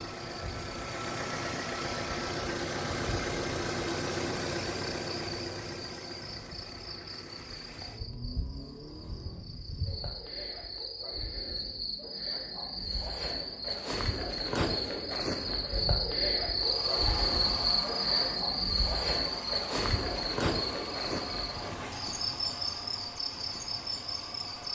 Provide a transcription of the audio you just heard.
(no speech)